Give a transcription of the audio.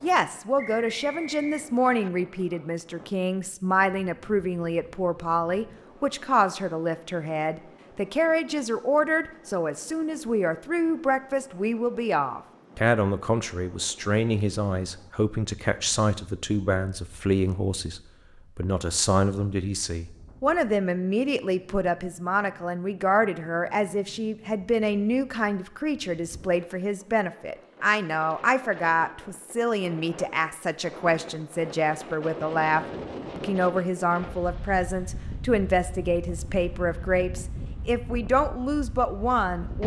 Yes, we'll go to Scheveningen this morning, repeated Mr. King, smiling approvingly at poor Polly, which caused her to lift her head. The carriages are ordered, so as soon as we are through breakfast, we will be off. Cad, on the contrary, was straining his eyes, hoping to catch sight of the two bands of fleeing horses, but not a sign of them did he see. One of them immediately put up his monocle and regarded her as if she had been a new kind of creature displayed for his benefit. I know, I forgot. 'Twas silly in me to ask such a question, said Jasper with a laugh, looking over his armful of presents to investigate his paper of grapes. If we don't lose but one,